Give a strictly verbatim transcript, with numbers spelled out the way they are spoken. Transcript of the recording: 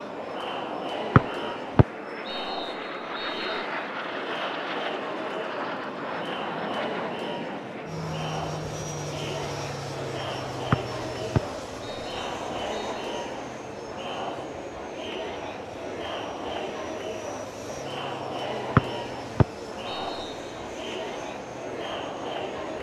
(no speech)